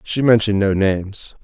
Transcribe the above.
She mentioned no names.